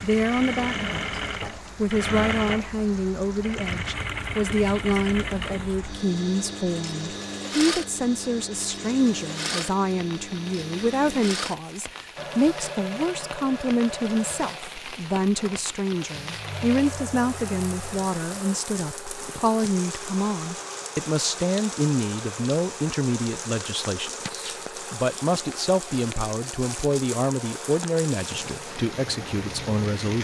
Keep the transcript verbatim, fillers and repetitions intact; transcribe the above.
There on the back of it, with his right arm hanging over the edge, was the outline of Edward Keene's form. He that censures a stranger, as I am to you, without any cause, makes a worse compliment to himself than to the stranger. He rinsed his mouth again with water and stood up, calling me to come on. It must stand in need of no intermediate legislation, but must itself be empowered to employ the arm of the ordinary magistrate to execute its own resolution.